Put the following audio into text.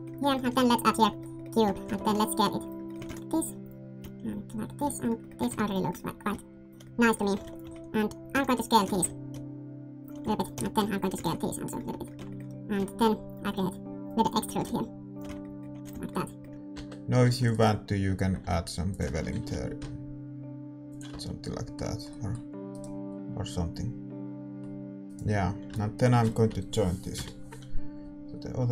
here, and then let's add here cube, and then let's scale it like this, and this already looks like quite nice to me. And I'm going to scale these a little bit, and then I'm going to scale these also a little bit. And then I create a little extrude here, like that. Now if you want to, you can add some beveling there. Something like that, or something. Yeah, and then I'm going to join this to the other